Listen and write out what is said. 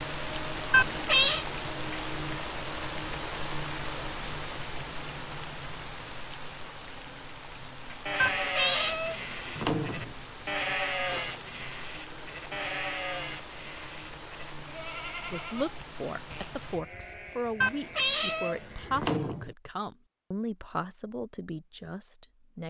Was looked for at the Forks for a week before it possibly could come. Only possible to be just